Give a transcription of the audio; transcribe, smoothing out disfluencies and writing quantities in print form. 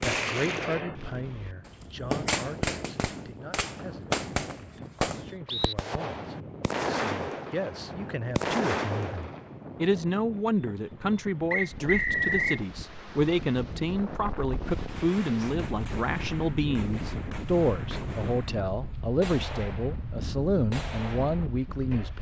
That great-hearted pioneer, John Arkwright, did not hesitate. Stranger though I was, to say, "Yes, you can have 2 if you need them." It is no wonder that country boys drift to the cities, where they can obtain properly cooked food and live like rational beings. Stores, a hotel, a livery stable, a saloon, and 1 weekly newspaper.